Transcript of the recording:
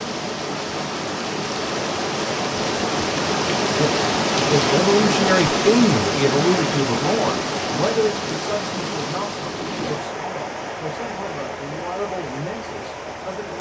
This evolutionary theme that we have alluded to before, whether the substance was not completely expelled, there's some sort of a reliable nexus of it